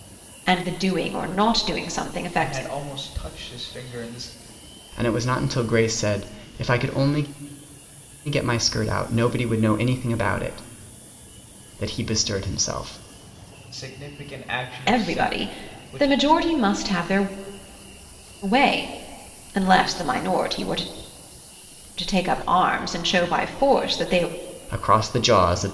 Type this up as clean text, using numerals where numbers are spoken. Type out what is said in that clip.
And the doing or not doing something affects... I had almost touched his finger in this... And it was not until Grace said, if I could only get my skirt out, nobody would know anything about it, that he bestirred himself. Significant action. Everybody. The majority must have their way, unless the minority were to take up arms and show by force that they... Across the jaws of